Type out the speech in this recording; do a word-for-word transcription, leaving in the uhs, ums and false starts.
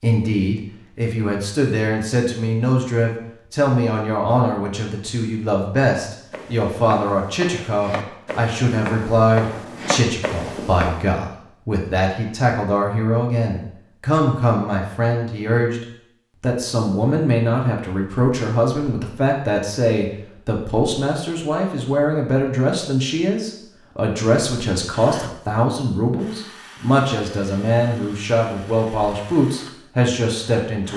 Indeed, if you had stood there and said to me, Nozdrev, tell me on your honor which of the two you love best, your father or Chichikov, I should have replied, Chichikov, by God. With that he tackled our hero again. Come, come, my friend, he urged, that some woman may not have to reproach her husband with the fact that, say, the postmaster's wife is wearing a better dress than she is? A dress which has cost a thousand rubles? Much as does a man who, shod with well-polished boots, has just stepped into